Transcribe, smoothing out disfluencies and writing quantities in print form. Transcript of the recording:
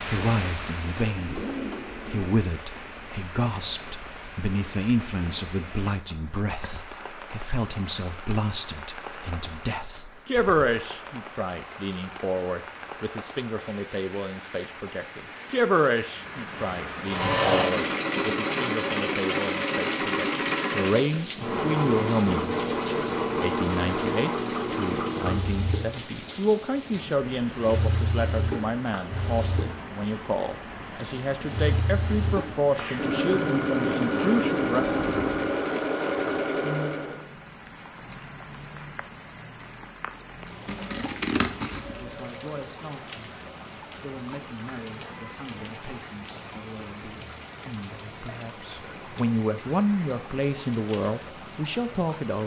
He writhed in vain. He withered, he gasped, beneath the influence of the blighting breath. He felt himself blasted into death. "Gibberish!" he cried, leaning forward, with his fingers on the table and his face projecting. "Gibberish!" he cried, leaning forward, with his fingers on the table and his face projecting. The reign of Queen Wilhelmina, 1898 to 1917. "You will kindly show the envelope of this letter to my man, Austin, when you call, as he has to take every precaution to shield you from the intrusive breath." Joyous laughter, still making merry the hungering patience of the royal beast. "And perhaps, when you have won your place in the world, we shall talk it over.